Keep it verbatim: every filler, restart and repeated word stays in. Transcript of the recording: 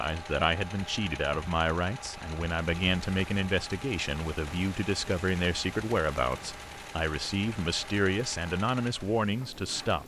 that I had been cheated out of my rights, and when I began to make an investigation with a view to discovering their secret whereabouts, I received mysterious and anonymous warnings to stop